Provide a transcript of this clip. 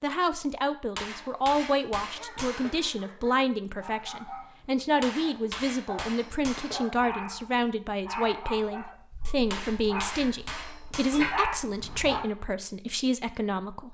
The house and outbuildings were all whitewashed to a condition of blinding perfection, and not a weed was visible in the prim kitchen garden surrounded by its white paling. Thing from being stingy. It is an excellent trait in a person if she is economical.